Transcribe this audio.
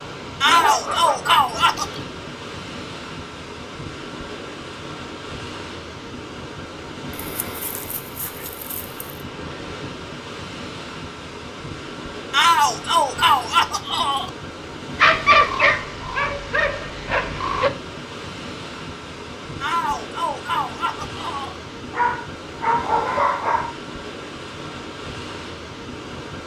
Ow!